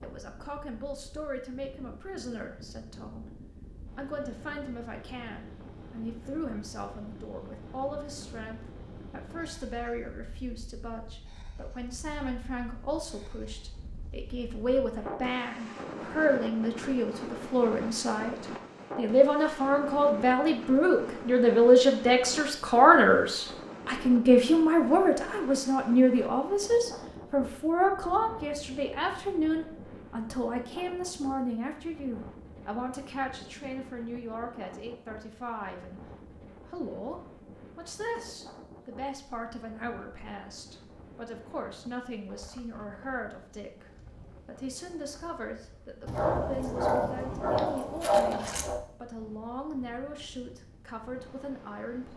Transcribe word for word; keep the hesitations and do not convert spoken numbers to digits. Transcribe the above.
It was a cock and bull story to make him a prisoner, said Tom. I'm going to find him if I can. And he threw himself on the door with all of his strength. At first the barrier refused to budge, but when Sam and Frank also pushed, it gave way with a bang, hurling the trio to the floor inside. They live on a farm called Valley Brook, near the village of Dexter's Corners. I can give you my word, I was not near the offices from four o'clock yesterday afternoon until I came this morning after you. I want to catch a train for New York at eight thirty-five and... Hello? What's this? The best part of an hour passed, but of course nothing was seen or heard of Dick. But he soon discovered that the coffin was without any opening, but a long, narrow chute covered with an iron